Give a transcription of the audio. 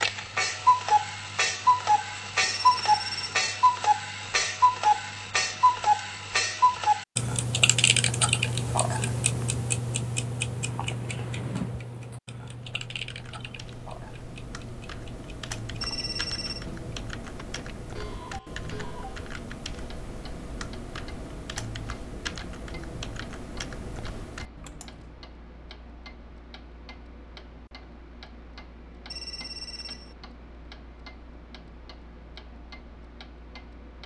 (no speech)